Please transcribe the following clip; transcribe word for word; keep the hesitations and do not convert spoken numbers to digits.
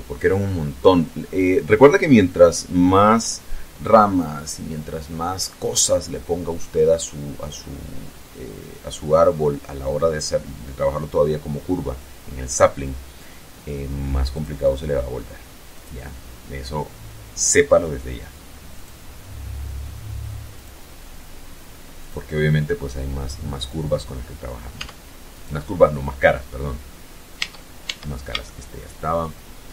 porque eran un montón. Eh, recuerda que mientras más ramas y mientras más cosas le ponga usted a su, a su, eh, a su árbol a la hora de, hacer, de trabajarlo todavía como curva en el sapling, eh, más complicado se le va a volver. Ya, eso sépalo desde ya. Porque obviamente pues hay más, más curvas con las que trabajar. Más curvas, no, más caras, perdón. Más caras. Este ya estaba.